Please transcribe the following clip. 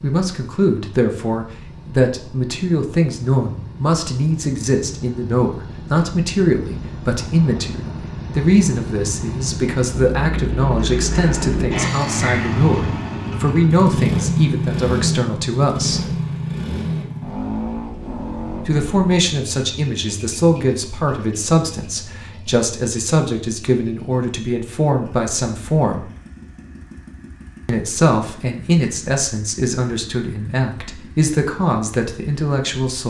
We must conclude, therefore, that material things known must needs exist in the knower, not materially, but immaterially. The reason of this is because the act of knowledge extends to things outside the knower, for we know things even that are external to us. To the formation of such images the soul gives part of its substance, just as a subject is given in order to be informed by some form. In itself, and in its essence is understood in act, is the cause that the intellectual soul